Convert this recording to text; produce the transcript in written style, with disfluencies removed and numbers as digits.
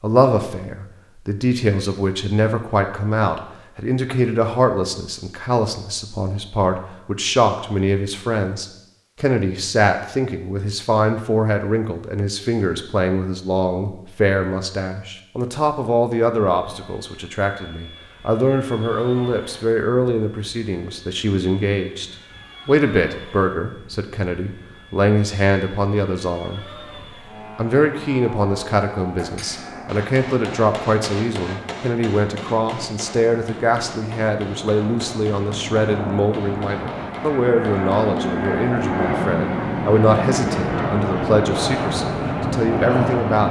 A love affair, the details of which had never quite come out, had indicated a heartlessness and callousness upon his part which shocked many of his friends. Kennedy sat thinking, with his fine forehead wrinkled and his fingers playing with his long, fair mustache. On the top of all the other obstacles which attracted me, I learned from her own lips very early in the proceedings that she was engaged. "Wait a bit, Burger," said Kennedy, laying his hand upon the other's arm. "I'm very keen upon this catacomb business, and I can't let it drop quite so easily." Kennedy went across and stared at the ghastly head which lay loosely on the shredded, moldering lighter. Aware of your knowledge and of your energy, my friend, I would not hesitate, under the pledge of secrecy, to tell you everything about it.